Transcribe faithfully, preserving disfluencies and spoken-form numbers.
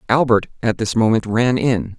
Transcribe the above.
Albert, at this moment, ran in.